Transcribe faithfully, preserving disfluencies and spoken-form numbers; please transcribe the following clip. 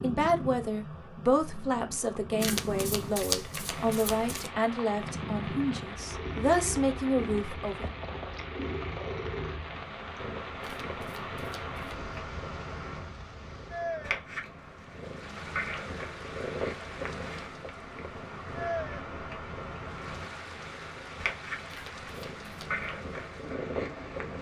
In bad weather, both flaps of the gangway were lowered, on the right and left on hinges, thus making a roof over.